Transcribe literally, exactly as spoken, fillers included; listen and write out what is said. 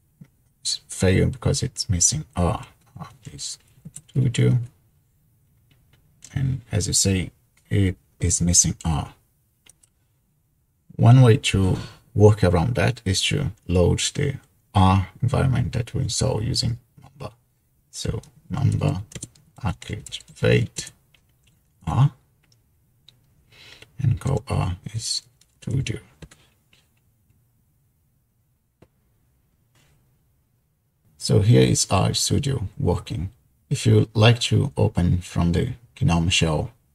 It's fail because it's missing R of this studio. And as you see, it is missing R. One way to work around that is to load the R environment that we install using Mamba. So Mamba activate R and call R is studio. So here is R Studio working. If you like to open from the GNOME shell